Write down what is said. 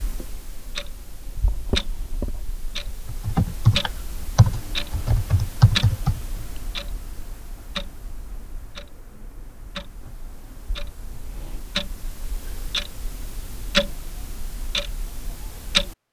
(no speech)